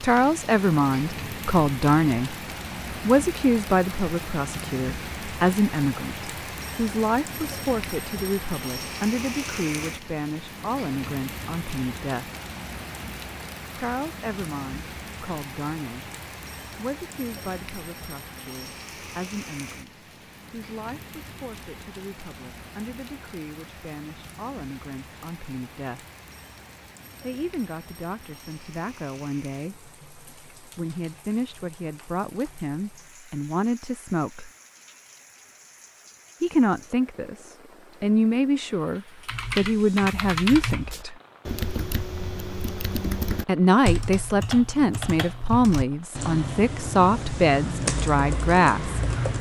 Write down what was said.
Charles Evrémonde, called Darnay, was accused by the public prosecutor as an emigrant, whose life was forfeit to the Republic under the decree which banished all emigrants on pain of death. Charles Evrémonde, called Darnay, was accused by the public prosecutor as an emigrant, whose life was forfeit to the Republic under the decree which banished all emigrants on pain of death. They even got the doctor some tobacco one day, when he had finished what he had brought with him and wanted to smoke. He cannot think this, and you may be sure that he would not have you think it. At night, they slept in tents made of palm leaves on thick, soft beds of dried grass,